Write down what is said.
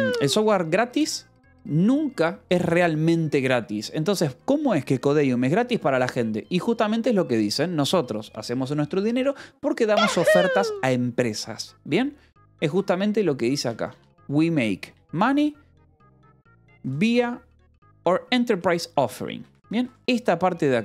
el software gratis nunca es realmente gratis. Entonces, ¿cómo es que Codeium es gratis para la gente? Y justamente es lo que dicen, nosotros hacemos nuestro dinero porque damos ofertas a empresas. ¿Bien? Es justamente lo que dice acá. We make money via our enterprise offering. Bien, esta parte de acá.